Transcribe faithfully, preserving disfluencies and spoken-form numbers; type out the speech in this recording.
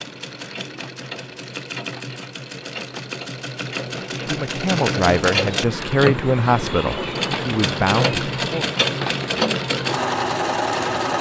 whom a camel driver had just carried to an hospital. He was bound to